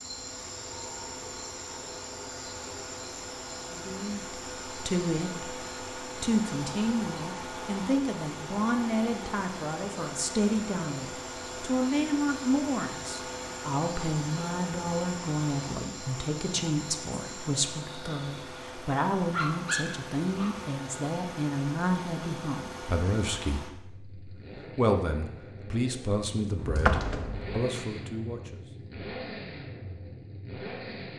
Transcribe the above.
To wit, to continually, and think of that blonde-netted typewriter for a steady diamond, to a man like Morris. I'll pay my dollar gladly and take a chance for it, whispered Thurl, but I wouldn't want such a thing as that in my happy home. Paderewski. Well then, please pass me the bread. I'll ask for 2 watches.